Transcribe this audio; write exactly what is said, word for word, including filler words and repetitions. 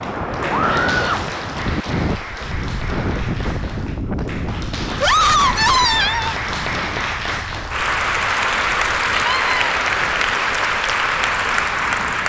(no speech)